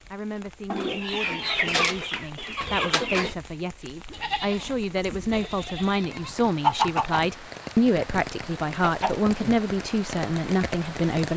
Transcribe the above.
I remember seeing you in the audience chamber recently. That was a theatre for Yetis. I assure you that it was no fault of mine that you saw me, she replied. I knew it practically by heart, but one could never be too certain that nothing had been overlooked.